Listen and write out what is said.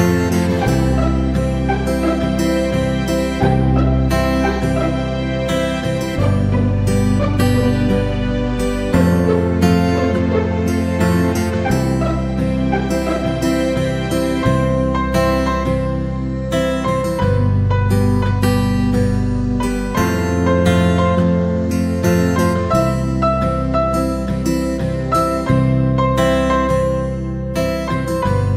(no speech)